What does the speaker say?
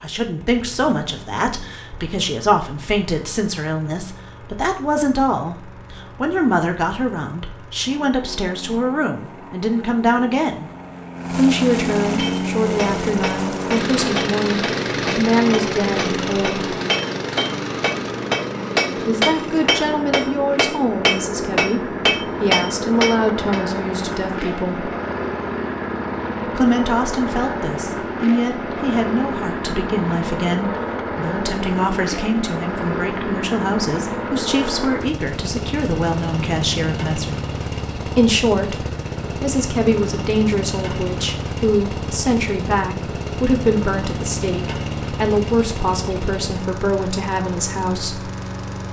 I shouldn't think so much of that, because she has often fainted since her illness, but that wasn't all. When your mother got her round, she went upstairs to her room, and didn't come down again." When she returned, shortly after 9, on Christmas morning, the man was dead and cold. "Is that good gentleman of yours home, Mrs. Kebby?" he asked, in the loud tones used to deaf people. Clement Austin felt this, and yet he had no heart to begin life again, though tempting offers came to him from great commercial houses, whose chiefs were eager to secure the well-known cashier of Messer. In short, Mrs. Kebby was a dangerous old witch who, a century back, would have been burnt at the stake, and the worst possible person for Berwin to have in his house.